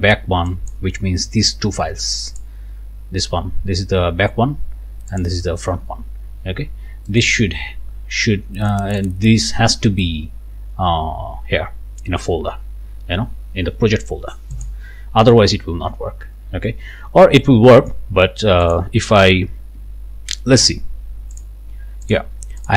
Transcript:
back one, which means these two files. This is the back one and this is the front one. Okay, this this has to be here in a folder, you know, in the project folder, otherwise it will not work. Okay, or it will work, but if let's see, yeah, I